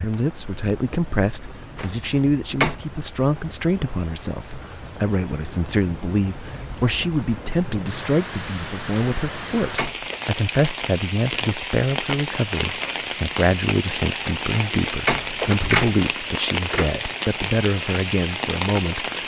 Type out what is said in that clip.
Her lips were tightly compressed, as if she knew that she must keep a strong constraint upon herself. I write what I sincerely believe, or she would be tempted to strike the beautiful form with her foot. I confess that I began to despair of her recovery, and gradually to sink deeper and deeper into the belief that she was dead. I got the better of her again for a moment,